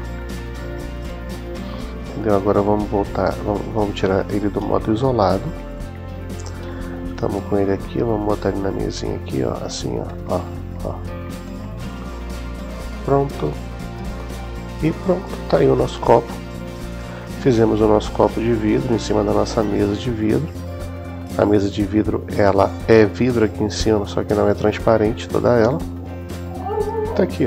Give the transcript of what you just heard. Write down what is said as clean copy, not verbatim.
Entendeu? Agora vamos voltar, vamos tirar ele do modo isolado. Estamos com ele aqui, vamos botar ele na mesinha aqui, ó, assim, ó. Pronto. E pronto, tá aí o nosso copo. Fizemos o nosso copo de vidro em cima da nossa mesa de vidro. A mesa de vidro, ela é vidro aqui em cima, só que não é transparente toda ela. Tá aqui,